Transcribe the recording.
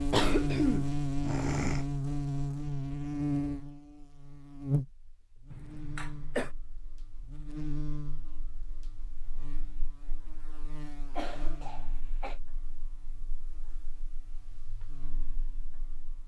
(no speech)